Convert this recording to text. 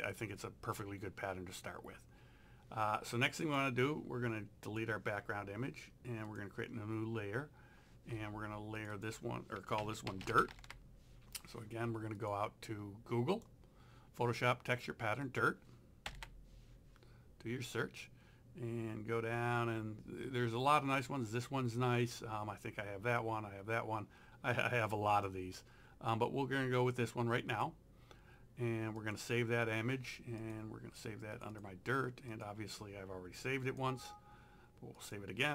I think it's a perfectly good pattern to start with. So next thing we want to do, we're going to delete our background image, and we're going to create a new layer, and we're going to layer this one, or call this one Dirt. So again, we're going to go out to Google, Photoshop texture pattern Dirt, do your search, and go down, and there's a lot of nice ones. This one's nice. I think I have that one. I have that one. I have a lot of these, but we're going to go with this one right now. And we're going to save that image, and we're going to save that under my Dirt, and obviously I've already saved it once, but we'll save it again.